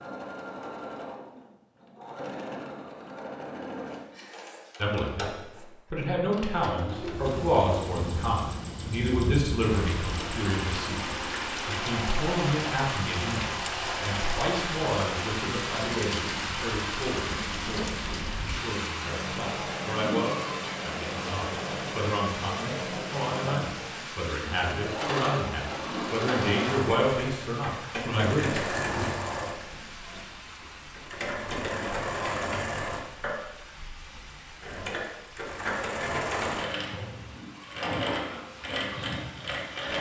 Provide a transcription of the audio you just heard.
Evelyn, but it had no talents or claws for its kind. Neither would this delivery from the fury of the sea. It came storming after me again, and twice more I was lifted up by the waves and carried forward before it to shore by itself. Where I was, I knew not, whether on continent or on land, whether inhabited or uninhabited, whether in danger of wild beasts or not. When I heard it,